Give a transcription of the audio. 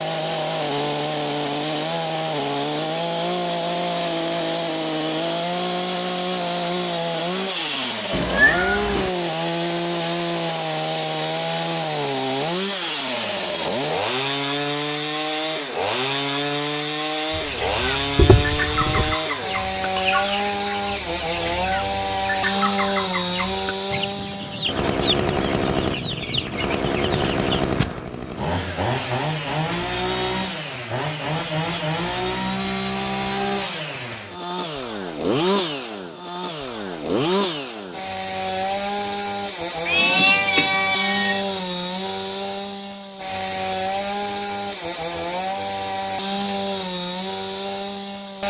(no speech)